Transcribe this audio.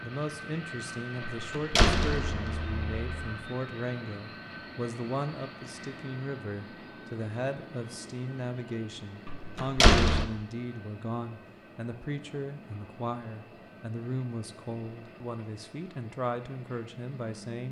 The most interesting of the short excursions we made from Fort Wrangell was the one up the Stikine River to the head of steam navigation. Congregation indeed were gone, and the preacher and the choir, and the room was cold. One of his feet and tried to encourage him by saying,